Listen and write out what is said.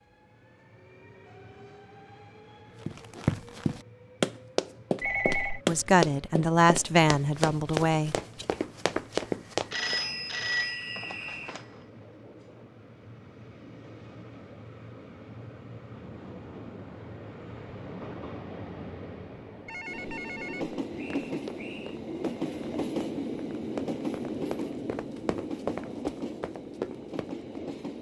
Was gutted, and the last van had rumbled away.